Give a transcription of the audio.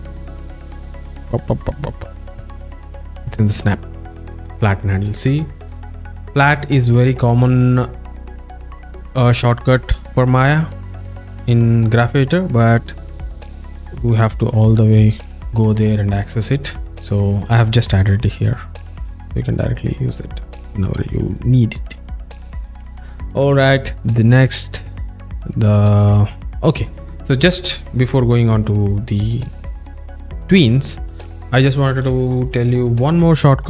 within the snap. Flatten handle. See, flat is very common shortcut for Maya in Graph Editor, but we have to all the way go there and access it. So I have just added it here. You can directly use it whenever you need it. All right, okay, so just before going on to the tweens, I just wanted to tell you one more shortcut